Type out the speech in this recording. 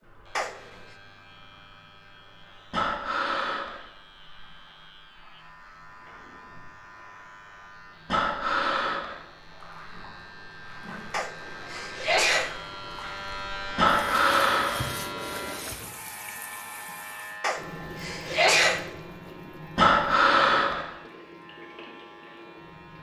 (no speech)